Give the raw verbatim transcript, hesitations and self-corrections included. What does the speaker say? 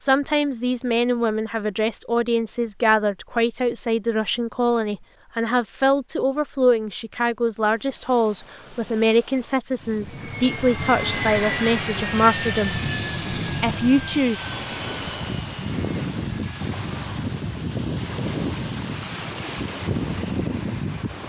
Sometimes these men and women have addressed audiences gathered quite outside the Russian colony, and have filled to overflowing Chicago's largest halls with American citizens deeply touched by this message of martyrdom. If you choose